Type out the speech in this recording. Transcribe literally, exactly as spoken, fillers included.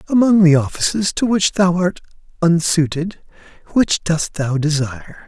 Among the offices to which thou art unsuited, which dost thou desire?